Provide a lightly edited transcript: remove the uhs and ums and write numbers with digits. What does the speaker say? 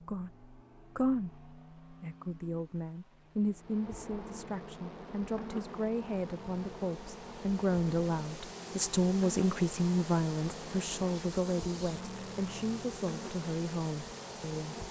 Gone, gone, echoed the old man in his imbecile distraction, and dropped his grey head upon the corpse, and groaned aloud. The storm was increasing in violence, her shawl was already wet, and she resolved to hurry home.